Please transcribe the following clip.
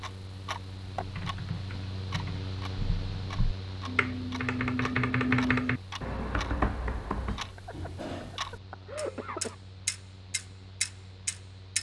(no speech)